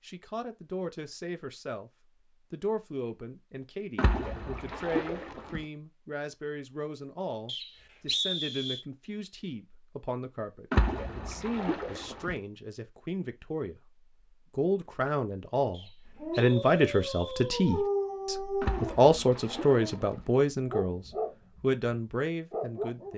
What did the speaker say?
She caught at the door to save herself. The door flew open, and Katy, with the tray, cream, raspberries, rose, and all, descended in a confused heap upon the carpet. It seemed as strange as if Queen Victoria, gold crown and all, had invited herself to tea, with all sorts of stories about boys and girls who had done brave and good things.